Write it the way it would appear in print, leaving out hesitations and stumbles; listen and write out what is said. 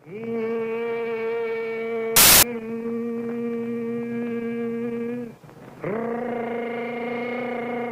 (no speech)